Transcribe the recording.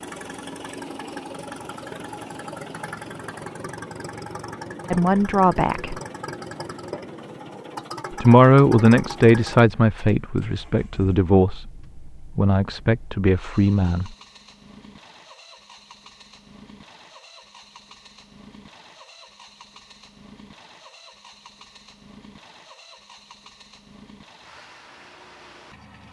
And one drawback. Tomorrow or the next day decides my fate with respect to the divorce, when I expect to be a free man.